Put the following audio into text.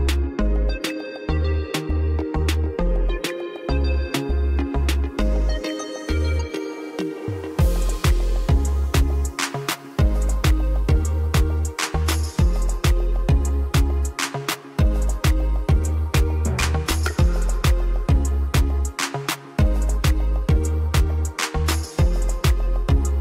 (no speech)